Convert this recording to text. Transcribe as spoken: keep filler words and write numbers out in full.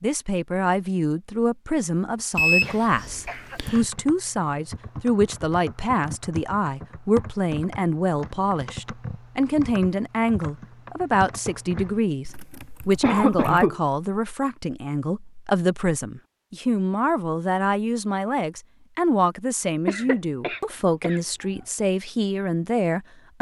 This paper I viewed through a prism of solid glass, whose two sides through which the light passed to the eye were plain and well polished, and contained an angle of about sixty degrees, which angle I call the refracting angle of the prism. You marvel that I use my legs and walk the same as you do. Folk in the street save here and there